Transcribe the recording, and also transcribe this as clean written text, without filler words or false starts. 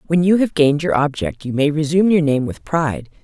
When you have gained your object, you may resume your name with pride,